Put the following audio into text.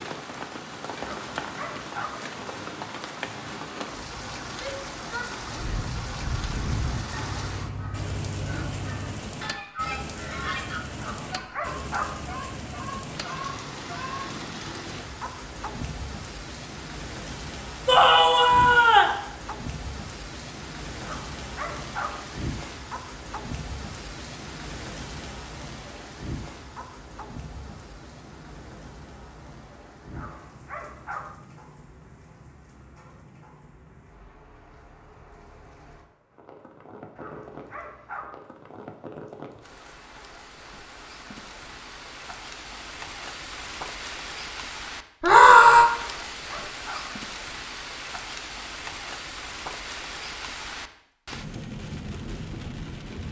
(no speech)